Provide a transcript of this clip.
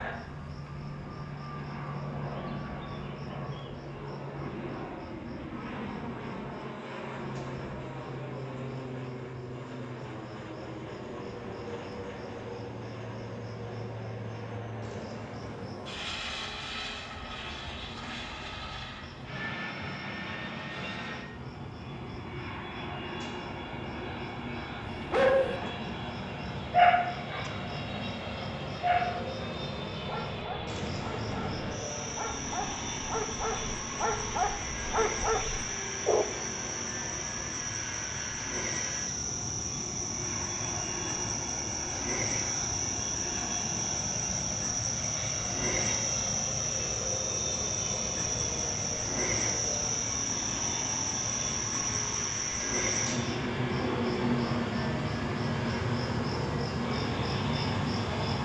(no speech)